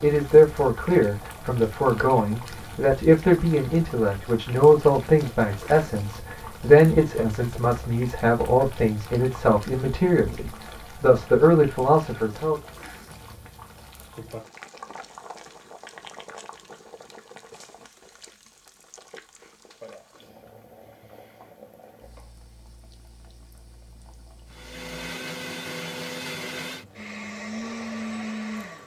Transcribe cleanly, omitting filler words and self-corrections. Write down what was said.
It is therefore clear, from the foregoing, that if there be an intellect which knows all things by its essence, then its essence must needs have all things in itself immaterially. Thus the early philosophers held.